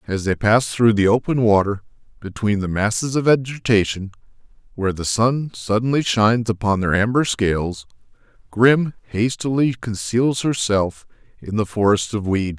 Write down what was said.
as they pass through the open water between the masses of vegetation, where the sun suddenly shines upon their amber scales, Grim hastily conceals herself in the forest of weed.